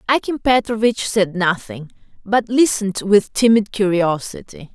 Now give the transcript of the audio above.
Akim Petrovich said nothing, but listened with timid curiosity.